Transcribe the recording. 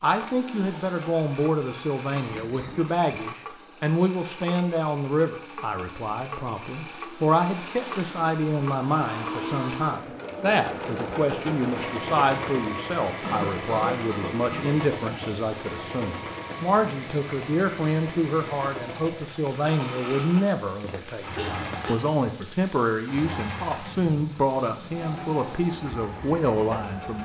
I think you had better go on board of the Sylvania with your baggage, and we will stand down the river, I replied promptly, for I had kept this idea in my mind for some time. That is a question you must decide for yourself, I replied with as much indifference as I could assume. Margie took her dear friend to her heart and hoped the Sylvania would never overtake her. Was only for temporary use, and Pop soon brought a handful of pieces of whale line from